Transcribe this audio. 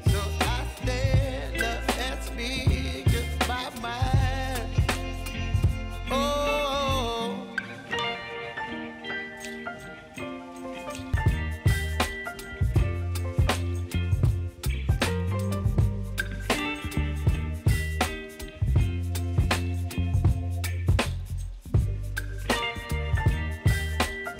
So I stand up and speak my mind. Oh,